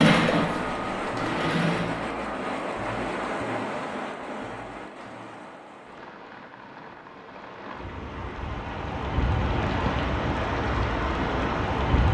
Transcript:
(no speech)